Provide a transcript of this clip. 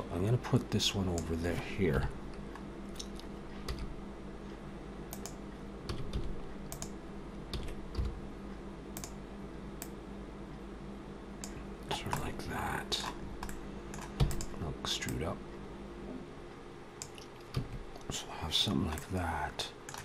I'm going to put this one over there here. Sort of like that. I'll extrude up. So I'll have something like that.